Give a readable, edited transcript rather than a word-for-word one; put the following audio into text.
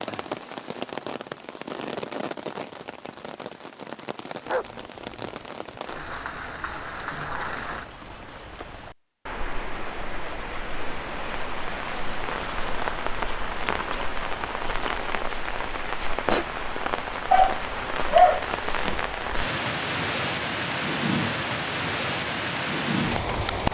(no speech)